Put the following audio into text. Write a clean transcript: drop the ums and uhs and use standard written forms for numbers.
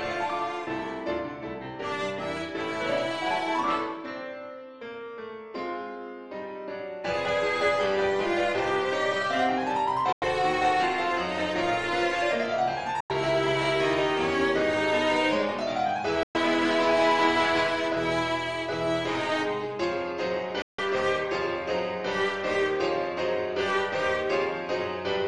(no speech)